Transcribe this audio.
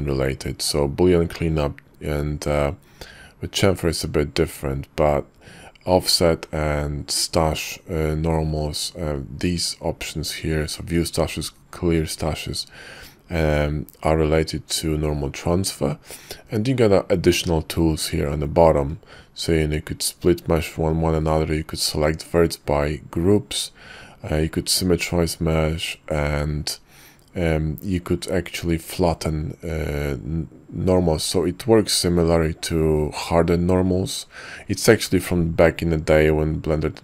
related. So Boolean cleanup and with chamfer is a bit different, but offset and stash normals, these options here, so view stashes, clear stashes, are related to normal transfer. And you got additional tools here on the bottom. So you could split mesh one another, you could select verts by groups, you could symmetrize mesh, and you could actually flatten normals. So it works similarly to hardened normals. It's actually from back in the day when Blender